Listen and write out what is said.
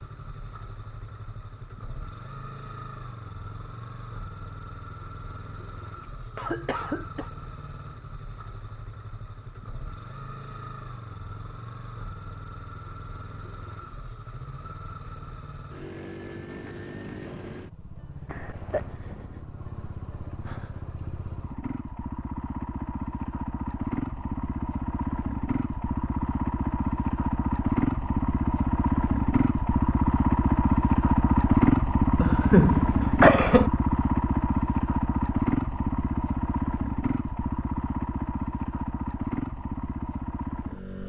(no speech)